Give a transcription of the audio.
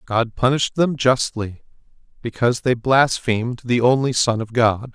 God punished them justly, because they blasphemed the only Son of God.